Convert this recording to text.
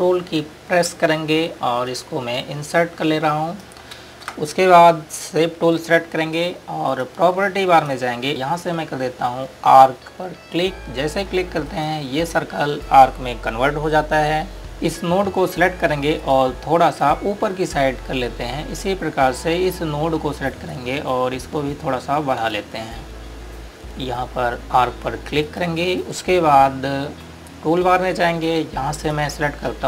Control की press करेंगे और इसको मैं इंसर्ट कर ले रहा हूँ। उसके बाद शेप टूल सेलेक्ट करेंगे और प्रॉपर्टी बार में जाएंगे। यहाँ से मैं कर देता हूँ आर्क पर क्लिक। जैसे क्लिक करते हैं ये सर्कल आर्क में कन्वर्ट हो जाता है। इस नोड को सिलेक्ट करेंगे और थोड़ा सा ऊपर की साइड कर लेते हैं। इसी प्रकार से इस नोड को सिलेक्ट करेंगे और इसको भी थोड़ा सा बढ़ा लेते हैं। यहाँ पर आर्क पर क्लिक करेंगे। उसके बाद टूल बार में जाएंगे। यहाँ से मैं सिलेक्ट करता